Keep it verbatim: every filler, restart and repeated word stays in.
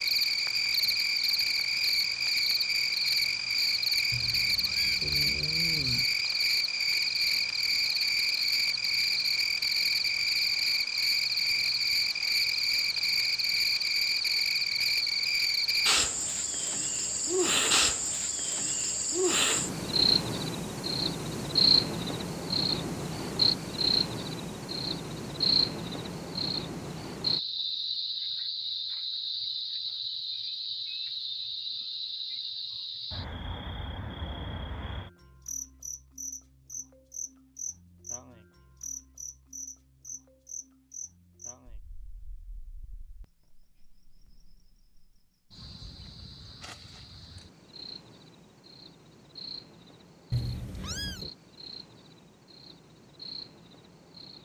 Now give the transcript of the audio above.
(no speech)